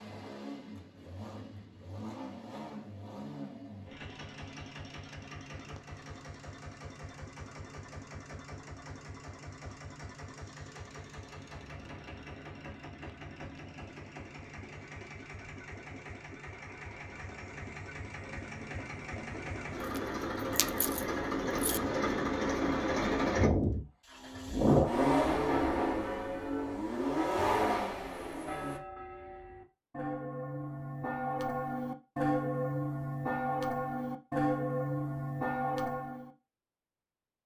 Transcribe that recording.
(no speech)